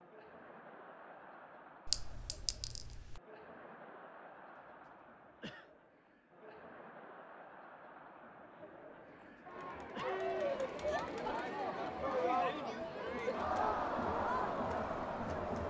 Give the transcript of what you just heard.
(no speech)